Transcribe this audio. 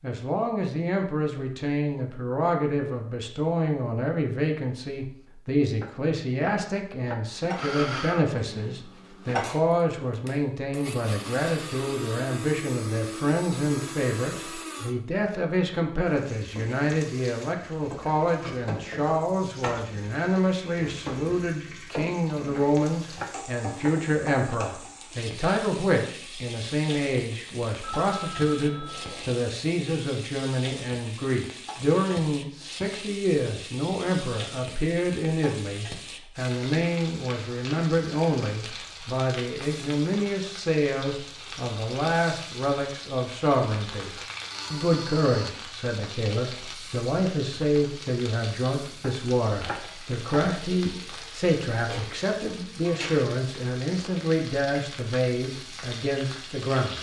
As long as the emperors retain the prerogative of bestowing on every vacancy these ecclesiastic and secular benefices, their cause was maintained by the gratitude or ambition of their friends and favorites. The death of his competitors united the Electoral College, and Charles was unanimously saluted King of the Romans and future Emperor, a title which, in the same age, was prostituted to the Caesars of Germany and Greece. During 60 years, no emperor appeared in Italy, and the name was remembered only by the ignominious sales of the last relics of sovereignty. Good courage, said the caliph. Your life is saved till you have drunk this water. The crafty satrap accepted the assurance and instantly dashed the vase against the ground.